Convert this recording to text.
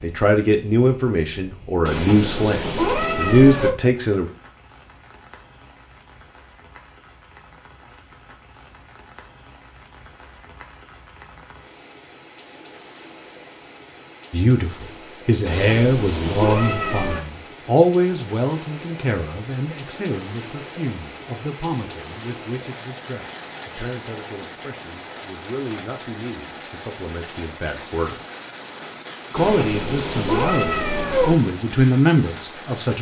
They try to get new information or a new slant. News that takes a beautiful. His hair was long and fine, always well taken care of, and exhaled the perfume of the pomatum with which it was dressed. The parenthetical expression would really not be needed to supplement the emphatic word. Quality exists in reality only between the members of such